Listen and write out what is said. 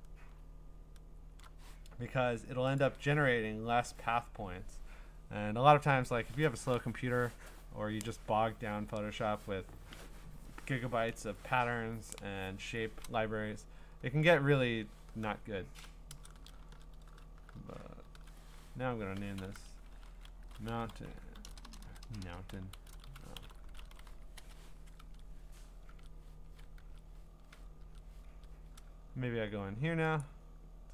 because it'll end up generating less path points. And a lot of times, like if you have a slow computer or you just bog down Photoshop with gigabytes of patterns and shape libraries, it can get really not good. But now I'm going to name this mountain. Maybe I go in here now.